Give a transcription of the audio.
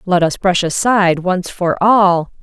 Let us brush aside once for all